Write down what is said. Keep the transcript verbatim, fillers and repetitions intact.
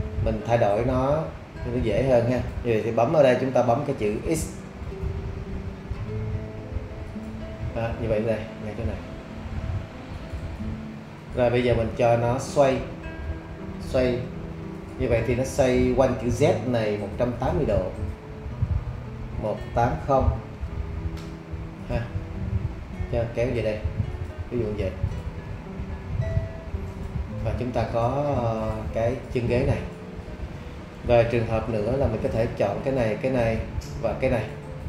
mình thay đổi nó cho nó dễ hơn ha. Như vậy thì bấm ở đây, chúng ta bấm cái chữ X. Đó, như vậy đây, ngay chỗ này. Rồi bây giờ mình cho nó xoay. Xoay. Như vậy thì nó xoay quanh chữ Z này một trăm tám mươi độ. một trăm tám mươi ha. Cho kéo về đây. Ví dụ như vậy. Và chúng ta có cái chân ghế này. Rồi trường hợp nữa là mình có thể chọn cái này, cái này và cái này.